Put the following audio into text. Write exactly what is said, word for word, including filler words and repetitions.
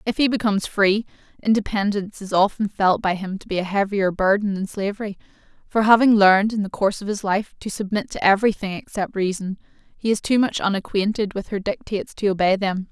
If he becomes free, independence is often felt by him to be a heavier burden than slavery, for having learned in the course of his life to submit to everything except reason, he is too much unacquainted with her dictates to obey them.